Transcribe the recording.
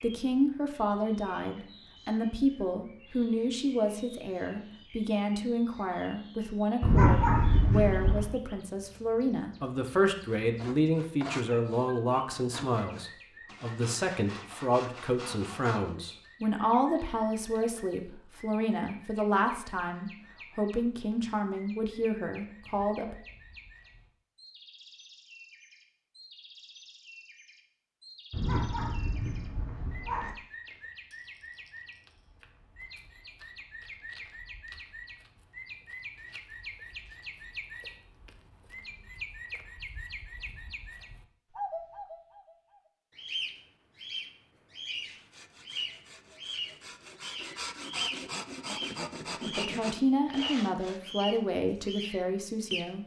The king, her father, died, and the people, who knew she was his heir, began to inquire with one accord, where was the Princess Florina? Of the first grade, the leading features are long locks and smiles. Of the second, frogged coats and frowns. When all the palace were asleep, Florina, for the last time, hoping King Charming would hear her, called up. Troutina and her mother fled away to the fairy Soussio.